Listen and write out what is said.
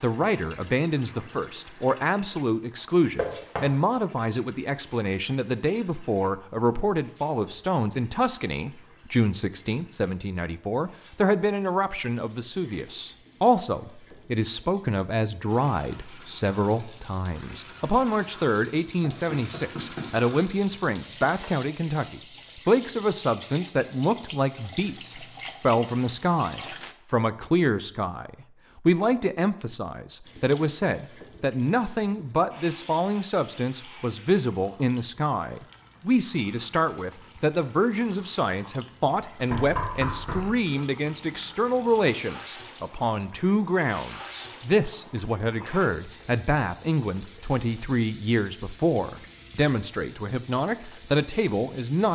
The writer abandons the first, or absolute exclusion, and modifies it with the explanation that the day before a reported fall of stones in Tuscany, June 16, 1794, there had been an eruption of Vesuvius. Also, it is spoken of as dried several times. Upon March 3, 1876, at Olympian Springs, Bath County, Kentucky, flakes of a substance that looked like beef fell from the sky, from a clear sky. We'd like to emphasize that it was said that nothing but this falling substance was visible in the sky. We see, to start with, that the virgins of science have fought and wept and screamed against external relations upon two grounds. This is what had occurred at Bath, England, 23 years before. Demonstrate to a hypnotic that a table is not